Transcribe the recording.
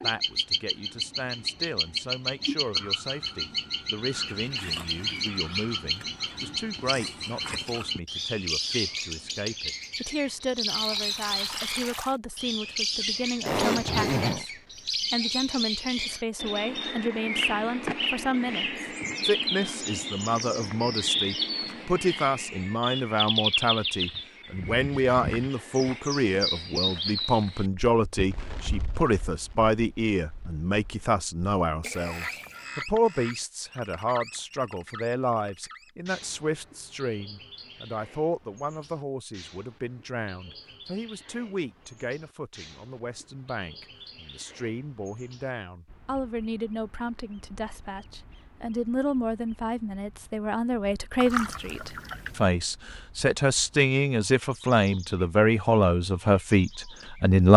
That was to get you to stand still and so make sure of your safety. The risk of injuring you through your moving was too great not to force me to tell you a fib to escape it. The tears stood in Oliver's eyes as he recalled the scene which was the beginning of so much happiness, and the gentleman turned his face away and remained silent for some minutes. Sickness is the mother of modesty, putteth us in mind of our mortality, and when we are in the full career of worldly pomp and jollity, she putteth us by the ear, and maketh us know ourselves. The poor beasts had a hard struggle for their lives in that swift stream, and I thought that one of the horses would have been drowned, for he was too weak to gain a footing on the western bank, and the stream bore him down. Oliver needed no prompting to despatch, and in little more than 5 minutes they were on their way to Craven Street. Face set her stinging as if aflame to the very hollows of her feet, and in